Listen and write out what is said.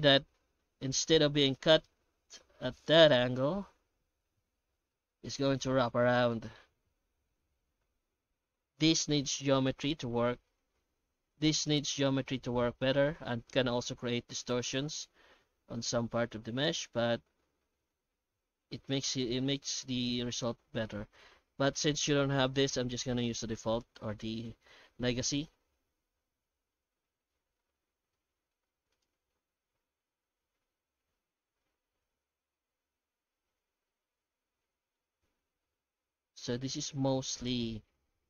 that instead of being cut at that angle, it's going to wrap around. This needs geometry to work. This needs geometry to work better, and can also create distortions on some part of the mesh, but it makes the result better. But since you don't have this, I'm just gonna use the default or the legacy. So this is mostly